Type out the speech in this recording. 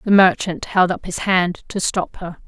The merchant held up his hand to stop her.